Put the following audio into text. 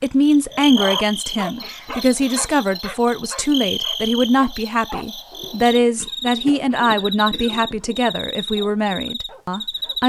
It means anger against him, because he discovered before it was too late that he would not be happy. That is, that he and I would not be happy together if we were married.